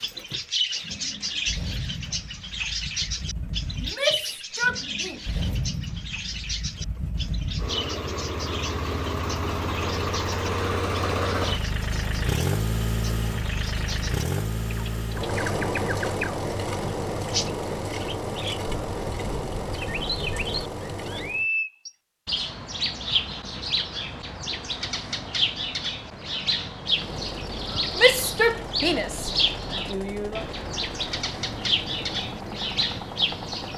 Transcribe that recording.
Penis. Do you like?